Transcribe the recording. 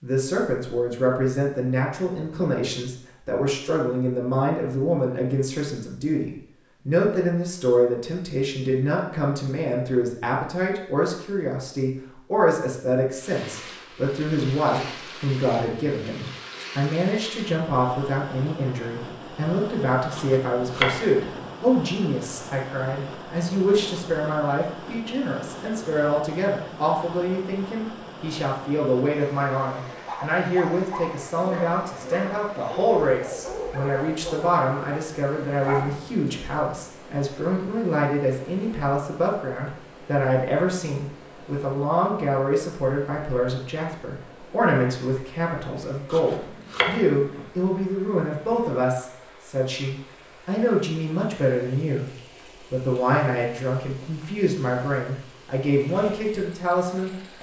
The serpent's words represent the natural inclinations that were struggling in the mind of the woman against her sense of duty. Note that in this story the temptation did not come to man through his appetite or his curiosity or his aesthetic sense, but through his wife, whom God had given him. I managed to jump off without any injury, and looked about to see if I was pursued. "Oh, genius!" I cried. "As you wish to spare my life, be generous, and spare it altogether. Awful though you think him, he shall feel the weight of my arm, and I herewith take a solemn vow to stamp out the whole race." When I reached the bottom, I discovered that I was in a huge palace, as brilliantly lighted as any palace above ground that I had ever seen, with a long gallery supported by pillars of jasper, ornamented with capitals of gold. "You, it will be the ruin of both of us," said she. "I know genii much better than you." But the wine I had drunk had confused my brain. I gave one kick to the talisman,